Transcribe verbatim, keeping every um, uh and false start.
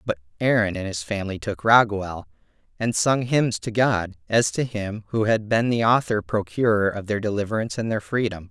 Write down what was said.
But Aaron and his family took Raguel, and sung hymns to God, as to him who had been the author-procurer of their deliverance and their freedom.